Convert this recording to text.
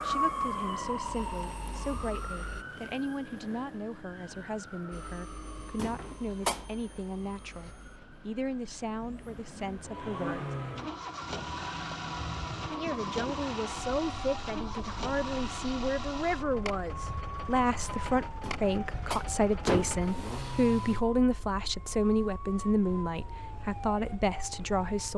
She looked at him so simply, so brightly, that anyone who did not know her as her husband knew her could not have noticed anything unnatural, either in the sound or the sense of her words. Here the jungle was so thick that he could hardly see where the river was. Last, the front rank caught sight of Jason, who, beholding the flash of so many weapons in the moonlight, had thought it best to draw his sword